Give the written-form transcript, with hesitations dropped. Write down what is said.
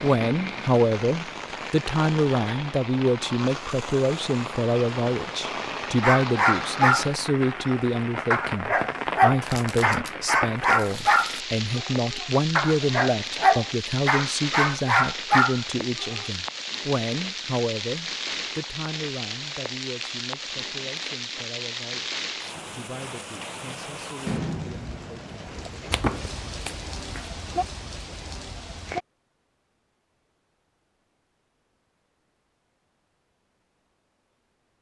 When, however, the time arrived that we were to make preparations for our voyage, to buy the goods necessary to the undertaking, I found they had spent all, and had not one dirham left of the 1,000 sequins I had given to each of them. When, however, the time arrived that we were to make preparations for our voyage, to buy the goods necessary to the undertaking.